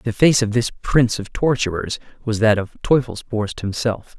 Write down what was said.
The face of this prince of torturers was that of Teufelsbürst himself.